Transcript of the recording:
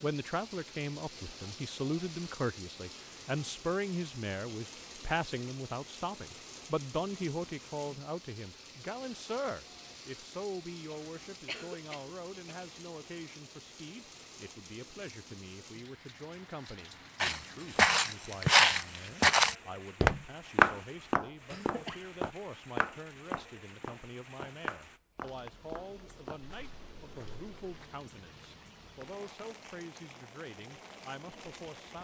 When the traveller came up with them, he saluted them courteously, and spurring his mare, was passing them without stopping. But Don Quixote called out to him, "Gallant sir, if so be your worship is going our road and has no occasion for speed, it would be a pleasure to me if we were to join company." "In truth," replied Don Quixote, "I would not pass you so hastily, but for fear that horse might turn restive in the company of my mare, otherwise called the Knight of the Rueful Countenance. For though self-praise is degrading, I must perforce